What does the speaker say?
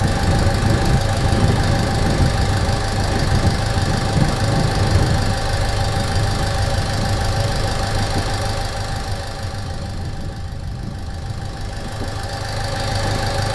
(no speech)